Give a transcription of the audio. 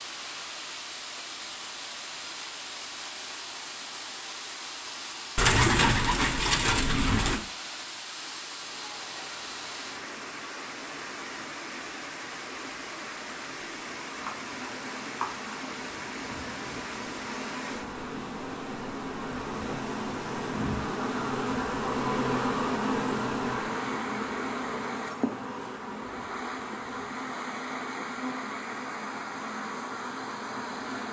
(no speech)